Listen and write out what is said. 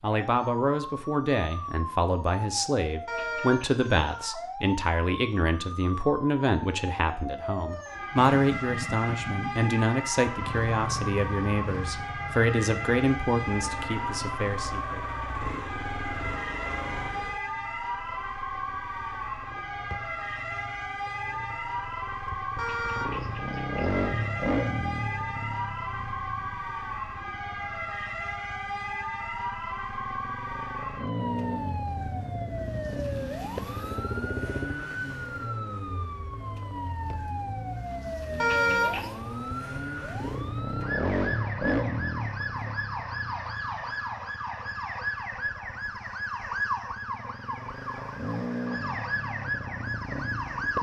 Ali Baba rose before day and, followed by his slave, went to the baths, entirely ignorant of the important event which had happened at home. Moderate your astonishment, and do not excite the curiosity of your neighbors, for it is of great importance to keep this affair secret.